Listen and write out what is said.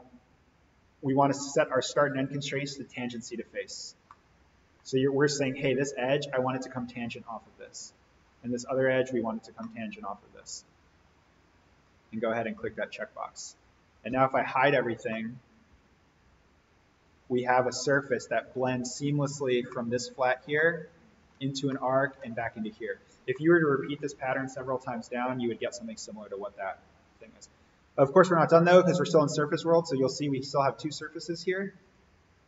we want to set our start and end constraints to tangency to face. So we're saying, hey, this edge, I want it to come tangent off of this. And this other edge, we want it to come tangent off of this. And go ahead and click that checkbox. And now if I hide everything, we have a surface that blends seamlessly from this flat here into an arc and back into here. If you were to repeat this pattern several times down, you would get something similar to what that thing is. Of course, we're not done though, because we're still in surface world, so you'll see we still have two surfaces here.